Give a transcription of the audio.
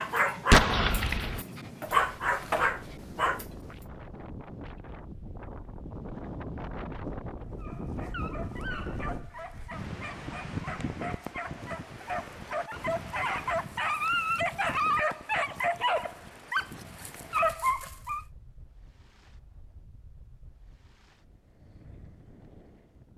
(no speech)